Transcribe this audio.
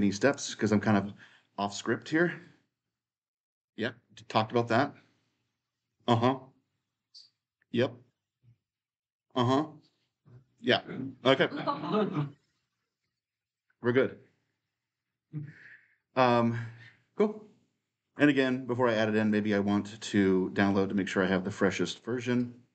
these steps because I'm kind of off script here. Yep, talked about that. Yep. Yeah. Okay. We're good. Cool. And again, before I add it in, maybe I want to download to make sure I have the freshest version.